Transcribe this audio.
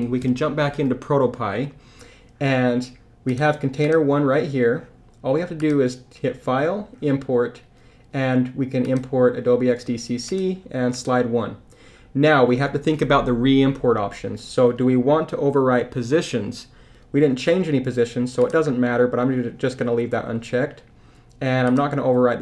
We can jump back into ProtoPie, and we have container 1 right here. All we have to do is hit File, Import, and we can import Adobe XD and slide 1. Now we have to think about the re-import options. So do we want to overwrite positions? We didn't change any positions, so it doesn't matter, but I'm just going to leave that unchecked. And I'm not going to overwrite